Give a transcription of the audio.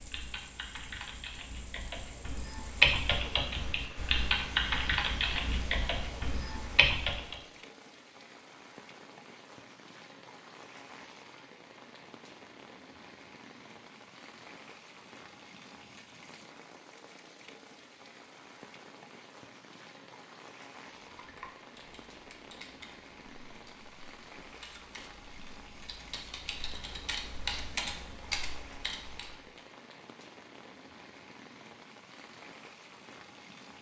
(no speech)